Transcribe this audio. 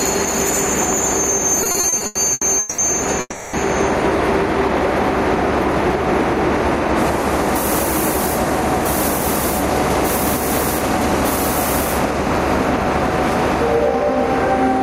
(no speech)